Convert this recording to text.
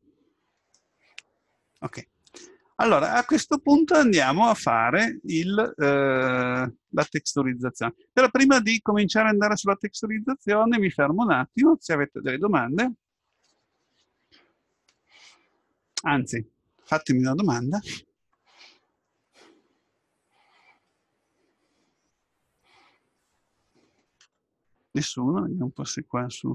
Ok. Allora, a questo punto andiamo a fare la texturizzazione. Però prima di cominciare ad andare sulla texturizzazione mi fermo un attimo, se avete delle domande. Anzi, fatemi una domanda. Nessuno? Vediamo un po' se qua su...